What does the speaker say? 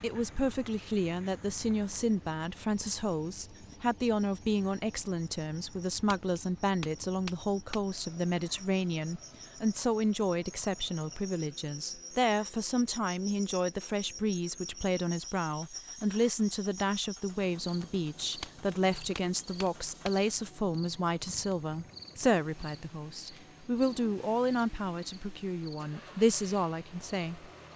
It was perfectly clear that the Signor Sindbad, Francis' host, had the honour of being on excellent terms with the smugglers and bandits along the whole coast of the Mediterranean, and so enjoyed exceptional privileges. There for some time he enjoyed the fresh breeze which played on his brow, and listened to the dash of the waves on the beach, that left against the rocks a lace of foam as white as silver. "Sir," replied the host, "we will do all in our power to procure you one. This is all I can say."